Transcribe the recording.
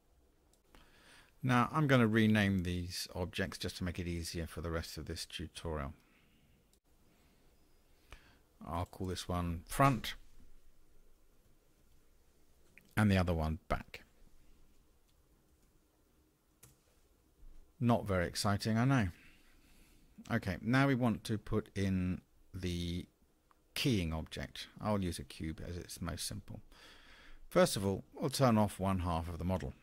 Now I'm going to rename these objects just to make it easier for the rest of this tutorial. I'll call this one front and the other one back. Not very exciting, I know. Okay, now we want to put in the keying object. I'll use a cube as it's most simple. First of all, we'll turn off one half of the model.